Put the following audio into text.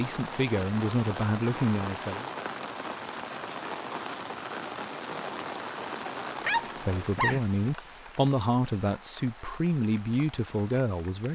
decent figure and was not a bad-looking young fellow. Favourable, I mean, on the heart of that supremely beautiful girl was very